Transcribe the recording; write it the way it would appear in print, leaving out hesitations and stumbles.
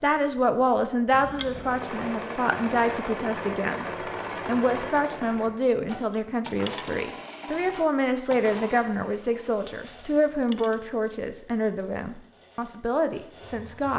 That is what Wallace and thousands of Scotchmen have fought and died to protest against, and what Scotchmen will do until their country is free. 3 or 4 minutes later, the governor with 6 soldiers, 2 of whom bore torches, entered the room. Responsibility, said Scott.